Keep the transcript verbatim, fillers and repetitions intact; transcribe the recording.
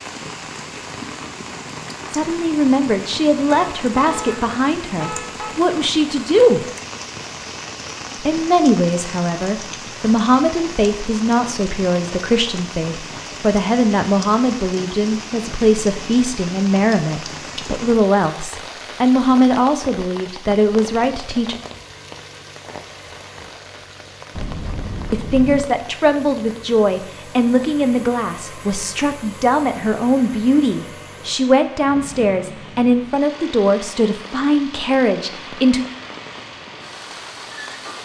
Suddenly remembered she had left her basket behind her. What was she to do? In many ways, however, the Mohammedan faith was not so pure as the Christian faith, for the heaven that Muhammad believed in was a place of feasting and merriment, but little else. And Muhammad also believed that it was right to teach with fingers that trembled with joy, and looking in the glass, was struck dumb at her own beauty. She went downstairs, and in front of the door stood a fine carriage, into